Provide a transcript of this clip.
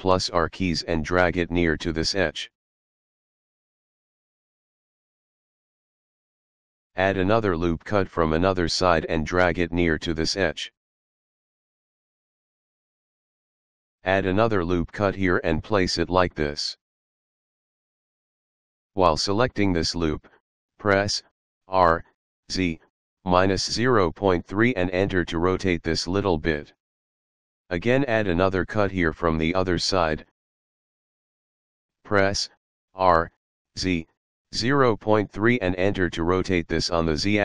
plus R keys and drag it near to this edge. Add another loop cut from another side and drag it near to this edge. Add another loop cut here and place it like this. While selecting this loop, press R, Z, -0.3 and enter to rotate this little bit. Again add another cut here from the other side. Press R, Z, 0.3 and enter to rotate this on the Z